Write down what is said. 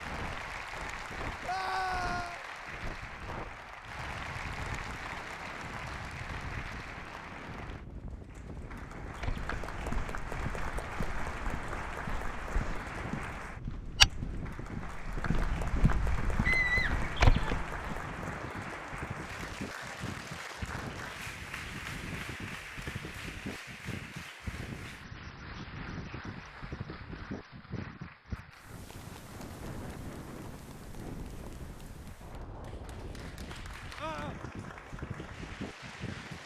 (no speech)